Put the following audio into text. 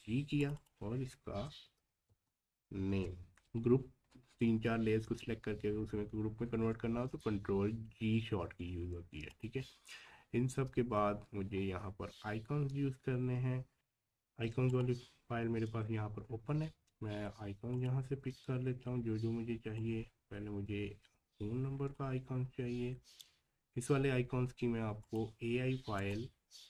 GGR और इसका name. Group 3-4 layers को सिलेक्ट करके उसमें ग्रुप में कन्वर्ट करना हो तो कंट्रोल G शॉर्ट की यूज़ होती है, ठीक है। इन सब के बाद मुझे यहाँ पर आइकॉन्स यूज़ करने हैं। आइकॉन्स वाली फाइल मेरे पास यहाँ पर ओपन है। मैं आइकॉन यहाँ से पिक कर लेता हूँ जो मुझे चाहिए। पहले मुझे फ़ोन नंबर का आइकॉन चाहिए। इस वाले आइकॉन्स की मैं आपको AI फाइल